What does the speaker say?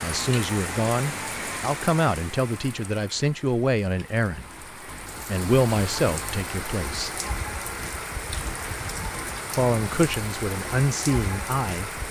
As soon as you have gone, I'll come out and tell the teacher that I've sent you away on an errand, and will myself take your place. Fallen cushions with an unseeing eye